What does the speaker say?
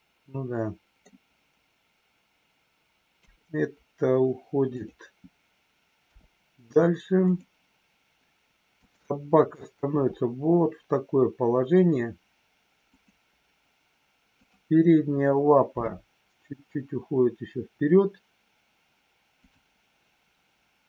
Ну да. Это уходит дальше. Собака становится вот в такое положение. Передняя лапа чуть-чуть уходит еще вперед.